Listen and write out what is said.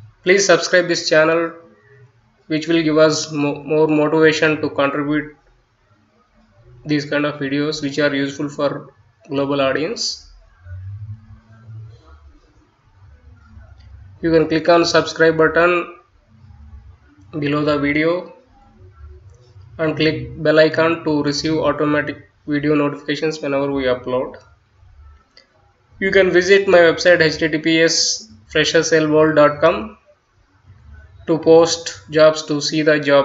Please subscribe this channel, which will give us more motivation to contribute these kind of videos which are useful for global audience. You can click on subscribe button below the video and click bell icon to receive automatic video notifications whenever we upload. You can visit my website https://freshersaleworld.com to post jobs to see the job